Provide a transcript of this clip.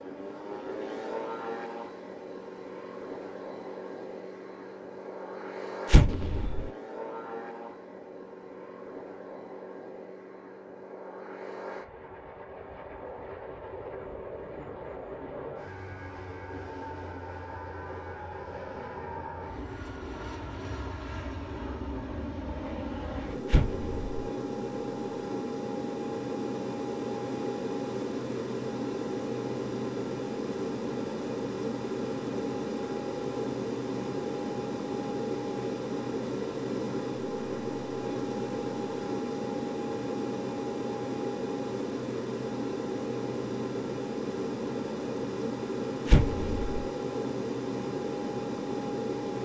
(no speech)